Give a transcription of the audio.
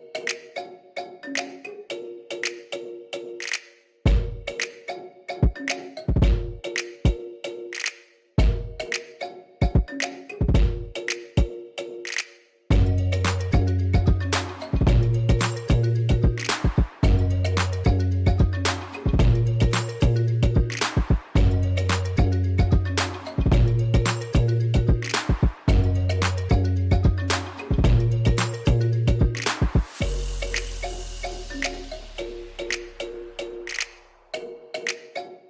(no speech)